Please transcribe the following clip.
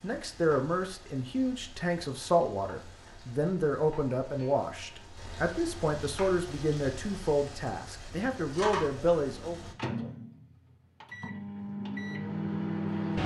Next, they're immersed in huge tanks of salt water. Then they're opened up and washed. At this point, the sorters begin their twofold task. They have to roll their bellies over.